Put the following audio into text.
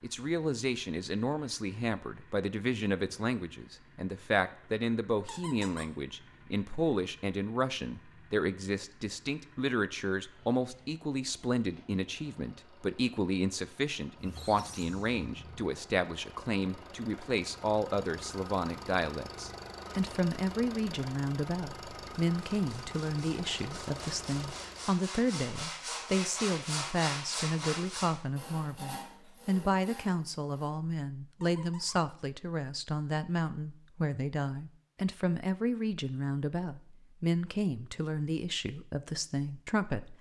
its realization is enormously hampered by the division of its languages and the fact that in the Bohemian language, in Polish and in Russian, there exist distinct literatures almost equally splendid in achievement, but equally insufficient in quantity and range to establish a claim to replace all other Slavonic dialects. And from every region round about, men came to learn the issue of this thing. On the third day, they sealed them fast in a goodly coffin of marble, and by the counsel of all men laid them softly to rest on that mountain where they died. And from every region round about, men came to learn the issue of this thing. Trumpet,